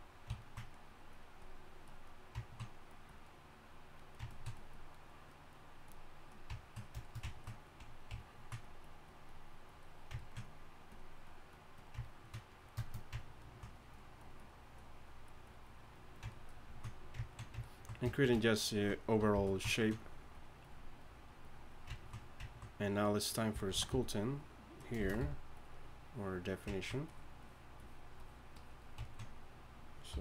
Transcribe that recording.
Including just the overall shape. And now it's time for Skulton here, or definition.